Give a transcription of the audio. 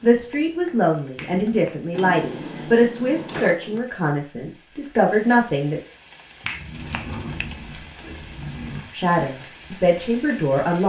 The street was lonely and indifferently lighted, but a swift, searching reconnaissance discovered nothing that shadows. Bedchamber door unlocked.